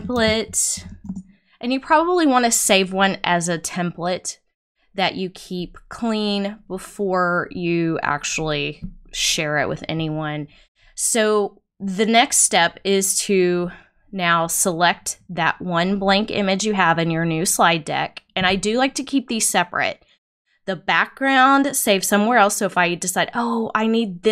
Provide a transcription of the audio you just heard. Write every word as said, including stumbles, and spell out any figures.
template, and you probably want to save one as a template that you keep clean before you actually share it with anyone. So the next step is to now select that one blank image you have in your new slide deck. And I do like to keep these separate. The background saved somewhere else. So if I decide, oh, I need this